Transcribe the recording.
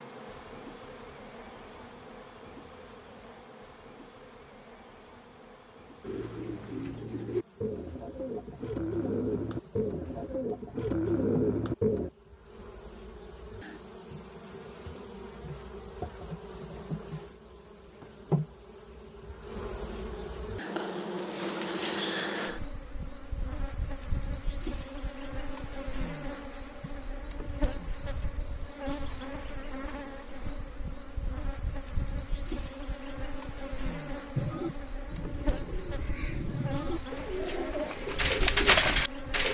(no speech)